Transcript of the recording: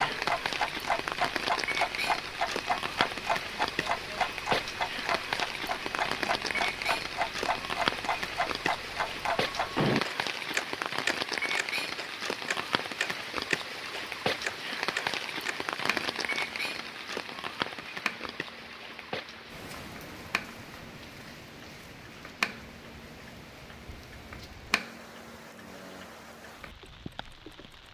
(no speech)